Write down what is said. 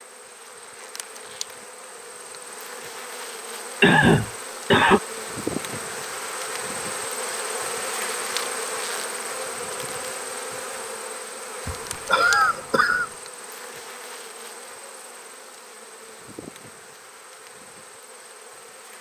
(no speech)